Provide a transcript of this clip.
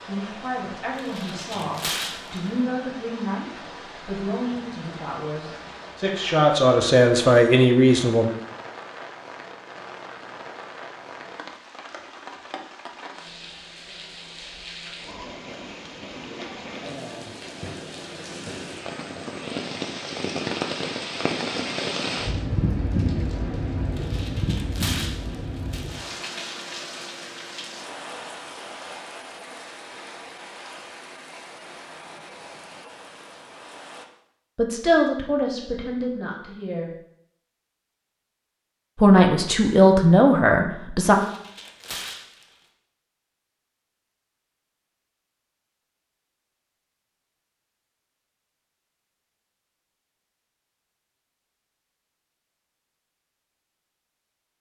In spite of everything he saw, do you know the green knight? The glowing to the thought was 6 shots ought to satisfy any reasonable. But still the tortoise pretended not to hear. Poor Knight was too ill to know her. Besides,